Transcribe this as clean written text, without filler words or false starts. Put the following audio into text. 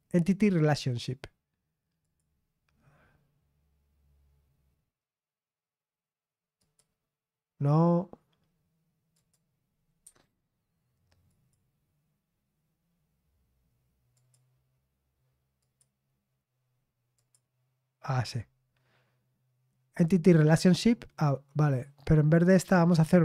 entity relationship. No. Ah, sí. Entity relationship. Ah, vale. Pero en vez de esta vamos a hacer